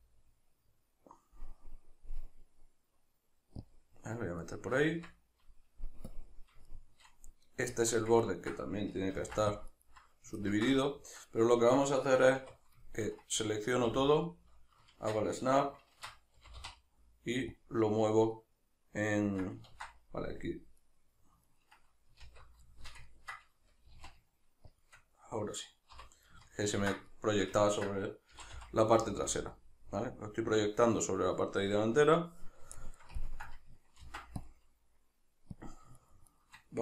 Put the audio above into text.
Voy a meter por ahí. Este es el borde que también tiene que estar subdividido, pero lo que vamos a hacer es que selecciono todo, hago el snap y lo muevo en... Vale, aquí. Ahora sí. Que se me proyectaba sobre la parte trasera. ¿Vale? Lo estoy proyectando sobre la parte delantera.